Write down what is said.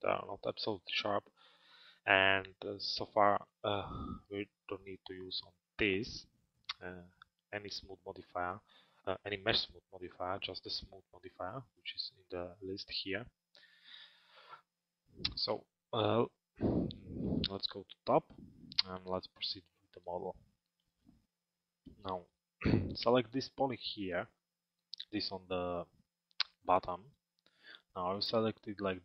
not absolutely sharp, and so far we don't need to use on this any smooth modifier, any mesh smooth modifier, just the smooth modifier, which is in the list here. So let's go to top and let's proceed with the model. Now select this poly here, this on the bottom. Now I'll select it like